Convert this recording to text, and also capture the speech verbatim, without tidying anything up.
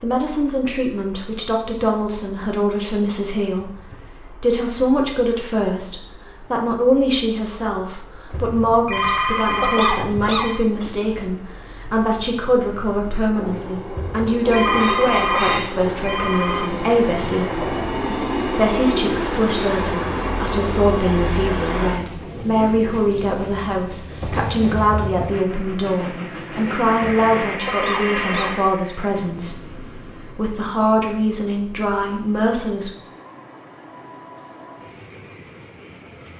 The medicines and treatment which Doctor Donaldson had ordered for Missus Hale did her so much good at first that not only she herself, but Margaret began to hope that he might have been mistaken and that she could recover permanently. And you don't think we're quite the first reckon meeting, eh, Bessie? Bessie's cheeks flushed a little at her thought being this easily read. Mary hurried out of the house, catching gladly at the open door, and crying aloud when she got away from her father's presence. With the hard, reasoning, dry, merciless